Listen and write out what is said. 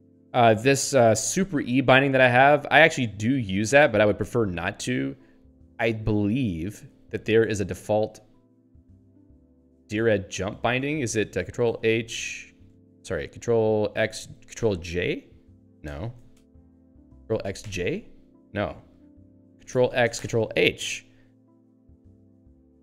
This Super E binding that I have, I actually do use that, but I would prefer not to. I believe that there is a default Dired jump binding. Is it Control X, Control J? No. Control X, J? No. Control X, Control H.